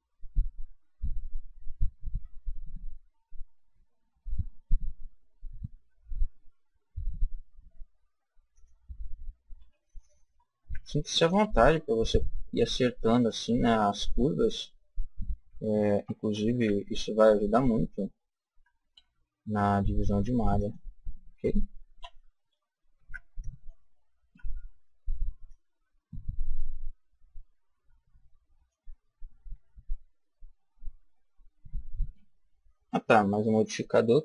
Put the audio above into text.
Sinta-se à vontade para você ir acertando assim, né, as curvas. Inclusive isso vai ajudar muito na divisão de malha, ok? Ah tá, mais um modificador